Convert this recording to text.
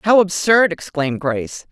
"How absurd!" exclaimed Grace.